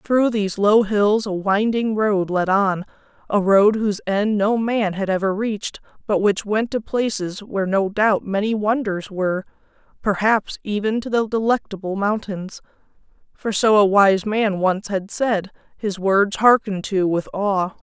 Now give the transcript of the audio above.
Through these low hills a winding road led on, a road whose end no man had ever reached, but which went to places where no doubt many wonders were, perhaps even to the Delectable Mountains. For so a wise man once had said, his words hearkened to with awe.